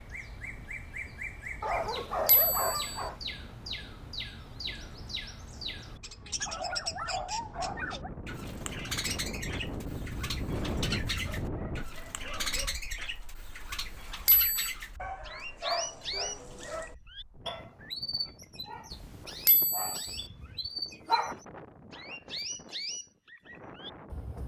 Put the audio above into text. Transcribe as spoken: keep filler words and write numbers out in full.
(no speech)